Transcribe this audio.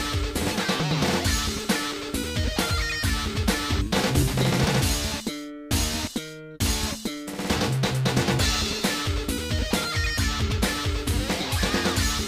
(no speech)